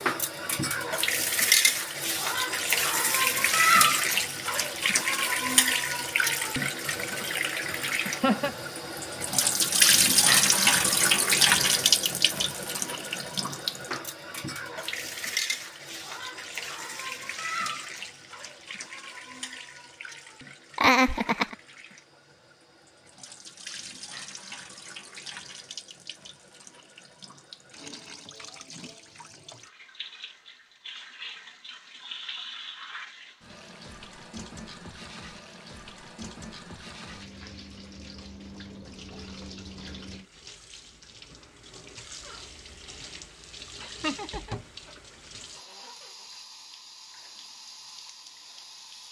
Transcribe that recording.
(no speech)